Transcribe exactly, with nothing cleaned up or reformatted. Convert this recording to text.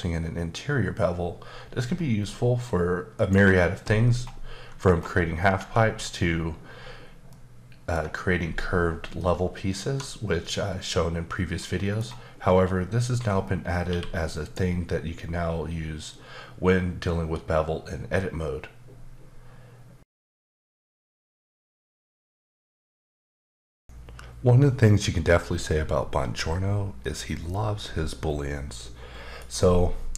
in an interior bevel. This can be useful for a myriad of things, from creating half pipes to uh, creating curved level pieces, which I've shown in previous videos. However, this has now been added as a thing that you can now use when dealing with bevel in edit mode. One of the things you can definitely say about Bongiorno is he loves his booleans. So